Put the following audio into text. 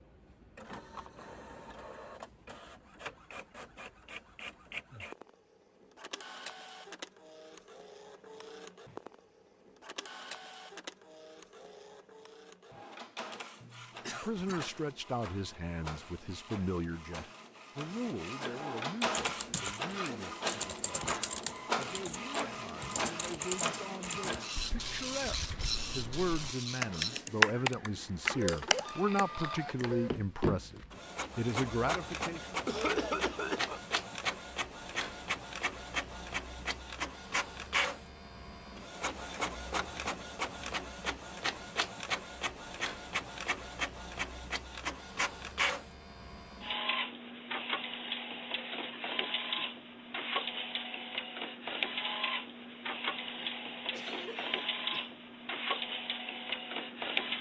The prisoner stretched out his hands with his familiar gesture. The rules were amusing. The weariness picturesque. His words and manners, though evidently sincere, were not particularly impressive. It is a gratification.